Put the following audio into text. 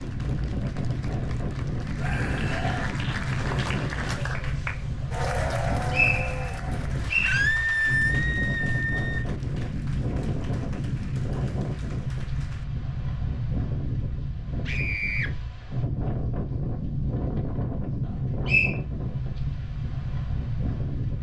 (no speech)